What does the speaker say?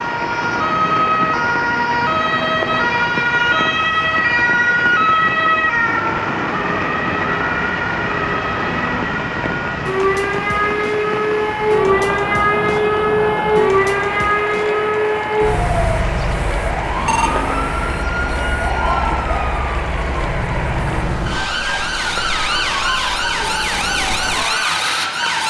(no speech)